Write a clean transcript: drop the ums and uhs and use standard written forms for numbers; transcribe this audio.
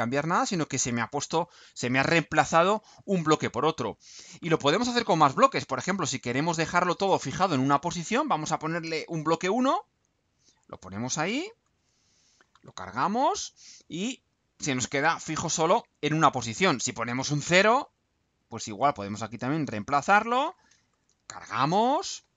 cambiar nada, sino que se me ha reemplazado un bloque por otro. Y lo podemos hacer con más bloques. Por ejemplo, si queremos dejarlo todo fijado en una posición, vamos a ponerle un bloque 1, lo ponemos ahí, lo cargamos y se nos queda fijo solo en una posición. Si ponemos un 0, pues igual podemos aquí también reemplazarlo, cargamos,